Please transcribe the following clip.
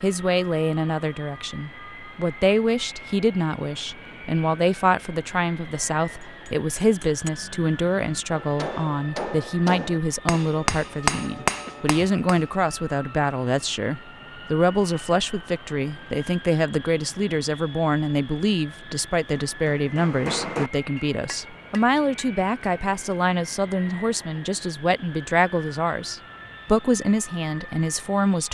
His way lay in another direction. What they wished, he did not wish, and while they fought for the triumph of the South, it was his business to endure and struggle on that he might do his own little part for the Union. But he isn't going to cross without a battle, that's sure. The rebels are flushed with victory, they think they have the greatest leaders ever born, and they believe, despite the disparity of numbers, that they can beat us. A mile or two back, I passed a line of Southern horsemen just as wet and bedraggled as ours. Book was in his hand, and his form was